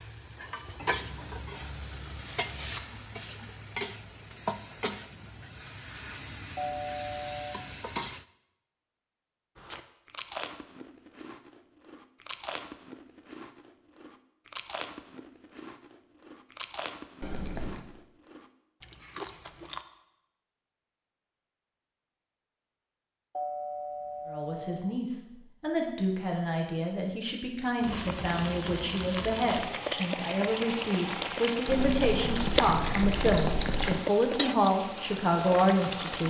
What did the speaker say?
Was his niece, and the Duke had an idea that he should be kind to the family of which he was the head, and I ever received was the invitation to talk on the film in Fullerton Hall, Chicago Art Institute.